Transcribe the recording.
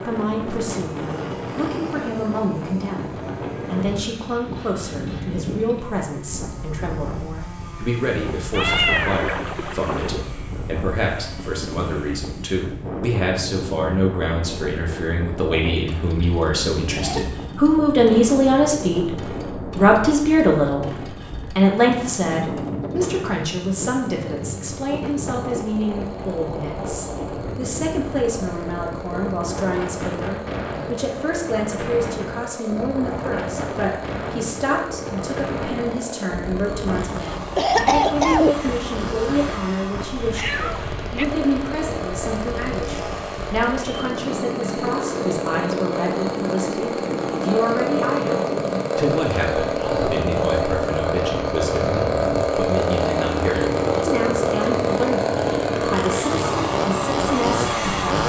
Her mind pursued him, looking for him among the condemned, and then she clung closer to his real presence and trembled more. To be ready if forces required, thought Mitchell, and perhaps for some other reason too. We have so far no grounds for interfering with the lady in whom you are so interested. Who moved uneasily on his feet, rubbed his beard a little, and at length said, Mr. Cruncher with some diffidence explained himself as meaning Old Mitts. "The second place," murmured Malicorne, whilst drying his paper, "which at first glance appears to cost me more than the first, but—" He stopped and took up a pen in his turn and wrote to Montaigne. "I have given you a commission worthy of honour which you wished for. You will give me presently something I wish for." "Now, Mr. Cruncher," said Miss Pross, whose eyes were red with felicity, "if you are ready, I am." To what happened, Nikolai Parfenovitch was devoted, but Minion did not hear it. Announced and learned by the citizens and citizeness of